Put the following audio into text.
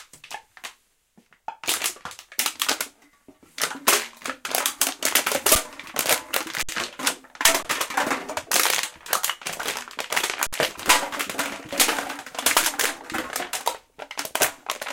(no speech)